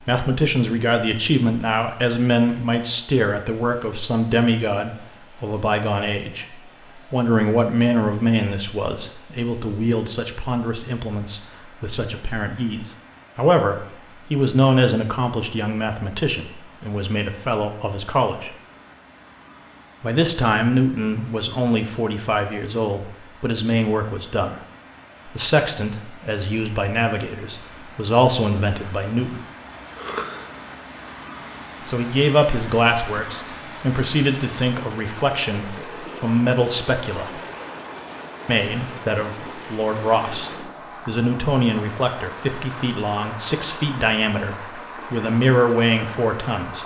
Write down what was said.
Mathematicians regard the achievement now as men might stare at the work of some demigod of a bygone age, wondering what manner of man this was, able to wield such ponderous implements with such apparent ease. However, he was known as an accomplished young mathematician, and was made a fellow of his college. By this time Newton was only 45 years old, but his main work was done. The sextant, as used by navigators, was also invented by Newton. So he gave up his glassworks and proceeded to think of reflection from metal specula, made that of Lord Rosse. It is a Newtonian reflector, 50 feet long, 6 feet diameter, with a mirror weighing 4 tons.